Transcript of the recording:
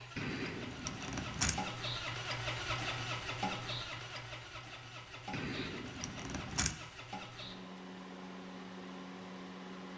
(no speech)